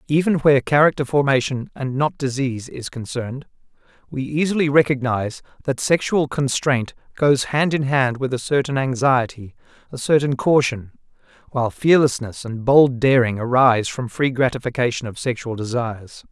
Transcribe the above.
Even where character formation and not disease is concerned, we easily recognize that sexual constraint goes hand in hand with a certain anxiety, a certain caution, while fearlessness and bold daring arise from free gratification of sexual desires.